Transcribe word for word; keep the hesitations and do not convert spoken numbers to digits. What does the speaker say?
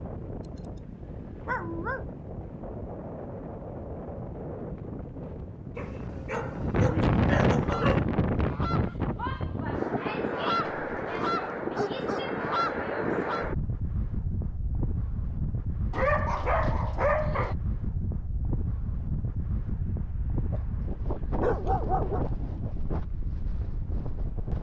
(no speech)